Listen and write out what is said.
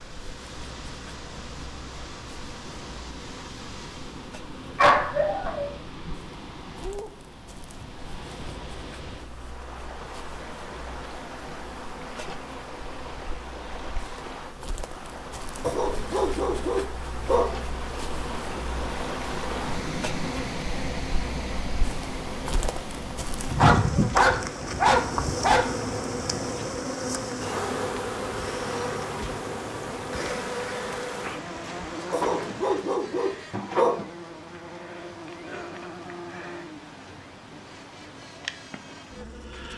(no speech)